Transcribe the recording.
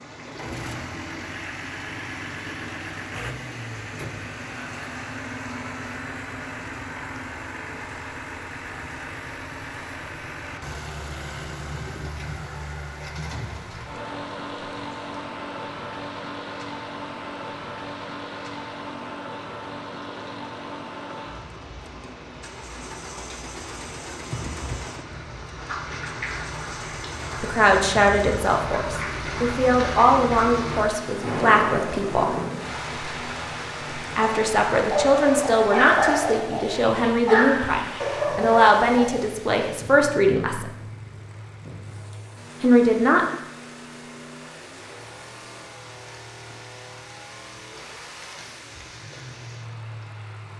The crowd shouted itself hoarse. The field all along the course was black with people. After supper, the children still were not too sleepy to show Henry the new prize and allow Benny to display his first reading lesson. Henry did not